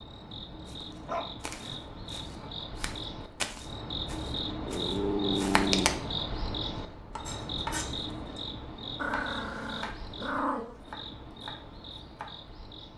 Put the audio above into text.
(no speech)